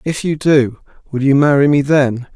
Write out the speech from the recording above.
If you do, will you marry me then?